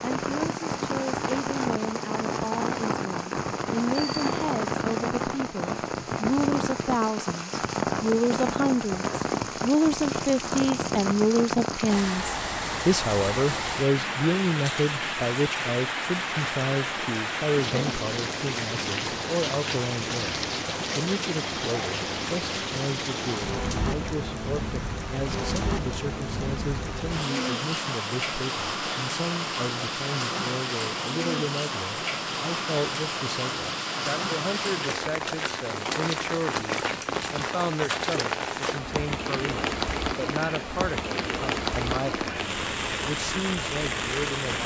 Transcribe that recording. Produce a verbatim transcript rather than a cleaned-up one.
and Moses chose able men out of all Israel, and made them heads over the people, rulers of thousands, rulers of hundreds, rulers of fifties, and rulers of tens. This, however, was the only method by which I could contrive to fire gunpowder through acid or alkaline air, in which it exploded, just as the fuel, nitrous or pickle, as some of the circumstances attending the ignition of this paper, and some of the times there were a little remarkable, I felt just the cycle. Doctor Hunter dissected some immature weeds and found their stomach to contain farina, but not a particle of my plant, which seems like the ordinary